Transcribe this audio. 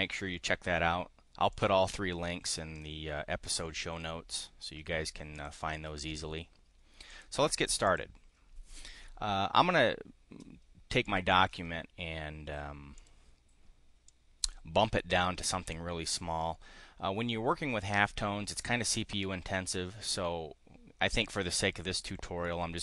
make sure you check that out. I'll put all 3 links in the episode show notes so you guys can find those easily. So let's get started. I'm going to take my document and bump it down to something really small. When you're working with halftones, it's kind of CPU intensive, so I think for the sake of this tutorial I'm just